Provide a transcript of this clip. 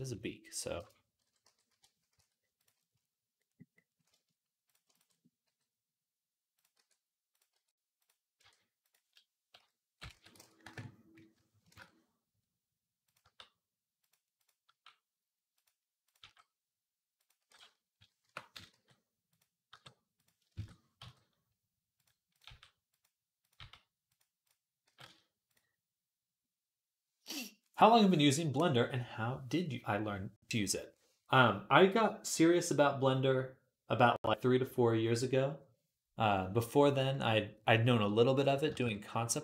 It is a beak, so. How long have you been using Blender, and how did I learn to use it? I got serious about Blender about like 3 to 4 years ago. Before then, I'd known a little bit of it doing concept